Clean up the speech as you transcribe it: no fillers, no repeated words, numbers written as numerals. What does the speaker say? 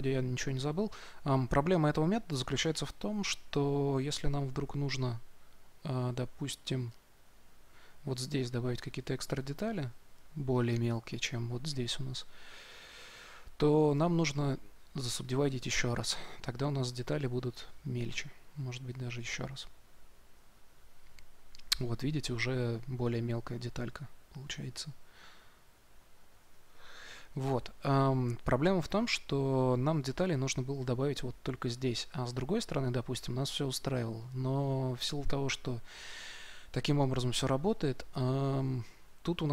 я ничего не забыл. Проблема этого метода заключается в том, что если нам вдруг нужно, допустим, вот здесь добавить какие-то экстра детали, более мелкие, чем вот здесь у нас, то нам нужно засубдивайдить еще раз. Тогда у нас детали будут мельче, может быть даже еще раз. Вот видите, уже более мелкая деталька получается. Вот. Проблема в том, что нам деталей нужно было добавить вот только здесь. А с другой стороны, допустим, нас все устраивало. Но в силу того, что таким образом все работает, тут у нас